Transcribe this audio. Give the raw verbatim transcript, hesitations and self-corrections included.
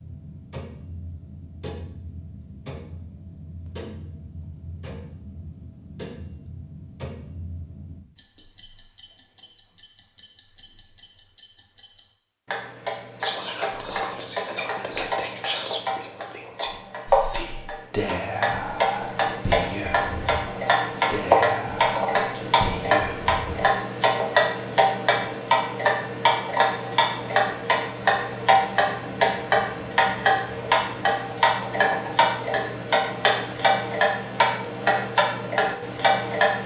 (no speech)